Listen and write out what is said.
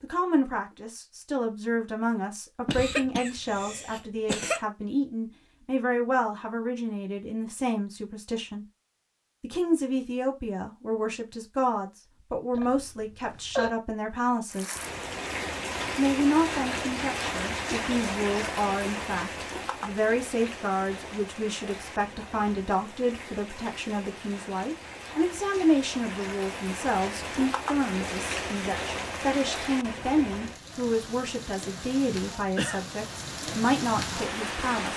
The common practice, still observed among us, of breaking eggshells after the eggs have been eaten may very well have originated in the same superstition. The kings of Ethiopia were worshipped as gods, but were mostly kept shut up in their palaces. May we not then conjecture that these rules are, in fact, the very safeguards which we should expect to find adopted for the protection of the king's life? An examination of the rules themselves confirms this conjecture. Fetish King Beni, who was worshipped as a deity by his subjects, might not quit his palace